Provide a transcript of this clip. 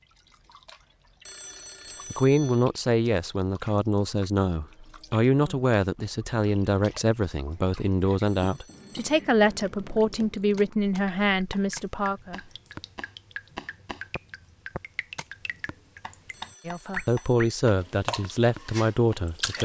The Queen will not say yes when the Cardinal says no. Are you not aware that this Italian directs everything, both indoors and out? To take a letter purporting to be written in her hand to Mr. Parker. So poorly served that it is left to my daughter to